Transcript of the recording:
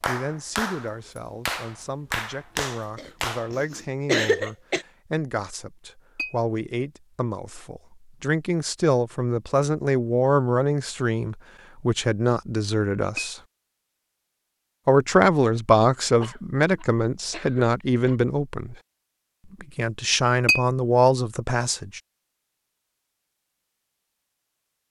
We then seated ourselves on some projecting rock with our legs hanging over and gossiped while we ate a mouthful, drinking still from the pleasantly warm running stream which had not deserted us. Our traveler's box of medicaments had not even been opened. It began to shine upon the walls of the passage.